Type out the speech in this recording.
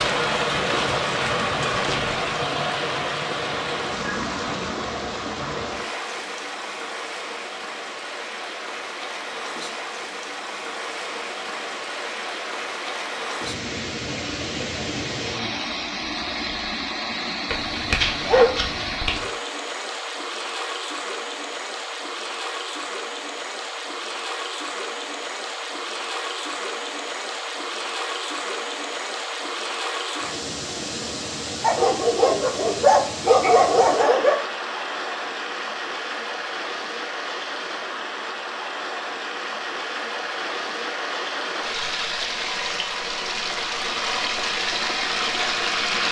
(no speech)